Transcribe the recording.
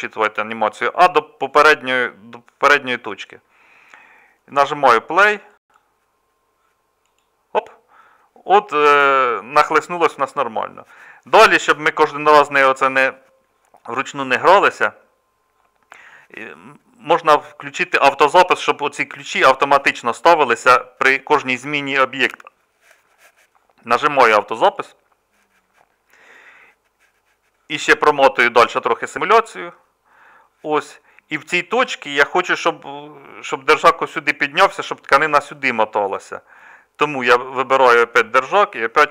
зчитувати анімацію, а до попередньої точки. Нажимаю play. Оп. От нахлеснулося у нас нормально. Далі, щоб ми кожен раз вручну не гралися, можна включити автозапис, щоб оці ключі автоматично ставилися при кожній зміні об'єкта. Нажимаю автозапис. І ще промотую далі трохи симуляцію. Ось. І в цій точці я хочу, щоб держак сюди піднявся, щоб тканина сюди моталася. Тому я вибираю опять держак і опять